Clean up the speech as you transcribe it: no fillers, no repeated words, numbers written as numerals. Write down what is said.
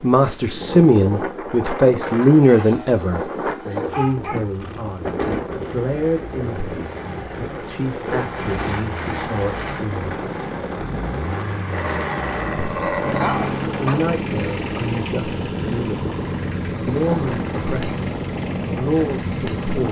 Master Simeon, with face leaner than ever and incaring eyes, glared in at the chief actor of the Easter Star scene. The night air unjust and ill, warmly oppressive, laws for the poor